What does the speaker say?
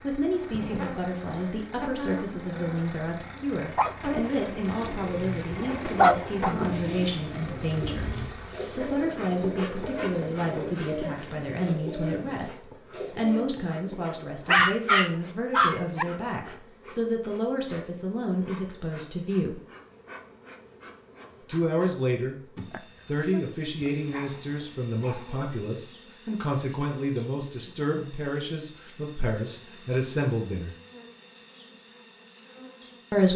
With many species of butterflies, the upper surfaces of the wings are obscure, and this, in all probability, leads to their escaping observation and danger. But butterflies would be particularly liable to be attacked by their enemies when at rest, and most kinds, whilst resting, raise their wings vertically over their backs, so that the lower surface alone is exposed to view. 2 hours later, 30 officiating ministers from the most populous, and consequently the most disturbed parishes of Paris had assembled there.